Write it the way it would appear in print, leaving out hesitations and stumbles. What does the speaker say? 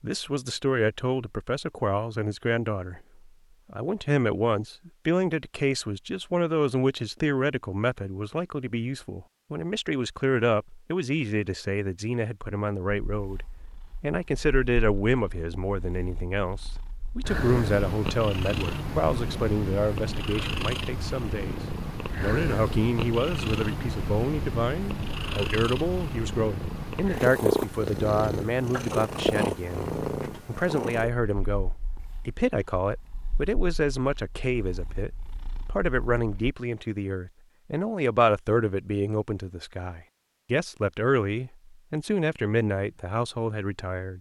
This was the story I told to Professor Quarles and his granddaughter. I went to him at once, feeling that the case was just one of those in which his theoretical method was likely to be useful. When a mystery was cleared up, it was easy to say that Zena had put him on the right road, and I considered it a whim of his more than anything else. We took rooms at a hotel in Medworth, Quarles explaining that our investigation might take some days. Noted how keen he was with every piece of bone he divined, how irritable he was growing. In the darkness before the dawn, the man moved about the shed again, and presently I heard him go. A pit, I call it, but it was as much a cave as a pit, part of it running deeply into the earth, and only about a third of it being open to the sky. Guests left early, and soon after midnight the household had retired.